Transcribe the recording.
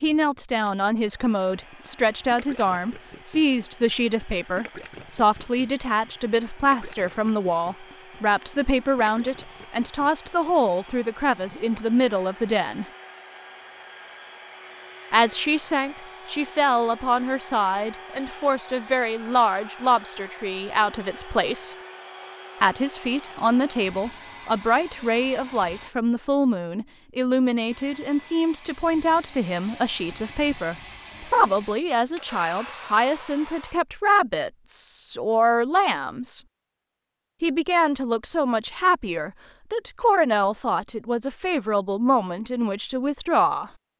He knelt down on his commode, stretched out his arm, seized the sheet of paper, softly detached a bit of plaster from the wall, wrapped the paper round it, and tossed the whole through the crevice into the middle of the den. As she sank, she fell upon her side and forced a very large lobster tree out of its place. At his feet, on the table, a bright ray of light from the full moon illuminated and seemed to point out to him a sheet of paper. Probably, as a child, Hyacinth had kept rabbits or lambs. He began to look so much happier that Coronel thought it was a favorable moment in which to withdraw.